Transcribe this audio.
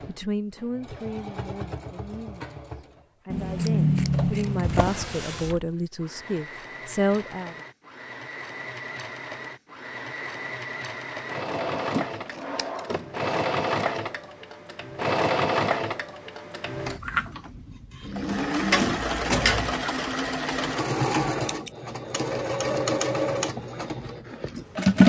Between 2 and 3 in the morning the moon rose, and I then, putting my basket aboard a little skiff, sailed out.